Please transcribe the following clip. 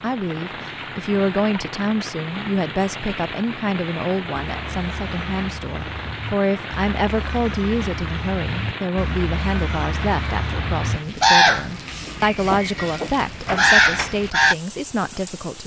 I believe, if you are going to town soon, you had best pick up any kind of an old one at some second-hand store, for if I'm ever called to use it in a hurry, there won't be the handlebars left after crossing the border. The psychological effect of such a state of things is not difficult to